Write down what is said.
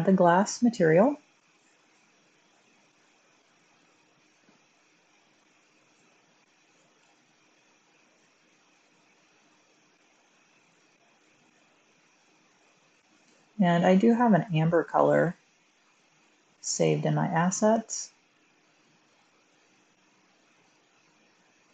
the glass material. And I do have an amber color saved in my assets.